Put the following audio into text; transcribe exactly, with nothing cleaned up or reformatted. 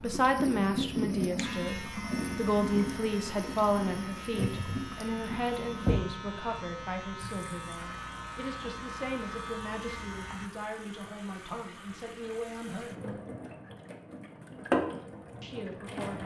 Beside the mast Medea stood. The golden fleece had fallen at her feet, and her head and face were covered by her silver veil. It is just the same as if your majesty were to desire me to hold my tongue and sent me away unheard. Cheered before her.